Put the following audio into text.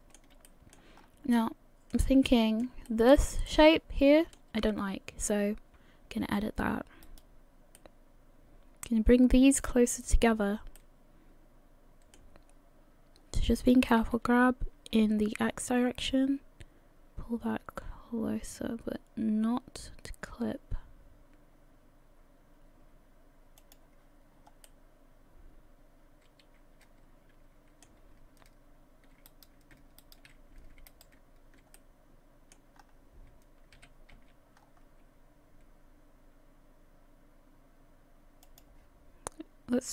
Now, I'm thinking this shape here, I don't like, so I'm gonna edit that. Gonna bring these closer together. So just being careful, grab in the X direction, pull that closer, but not to clip. Let's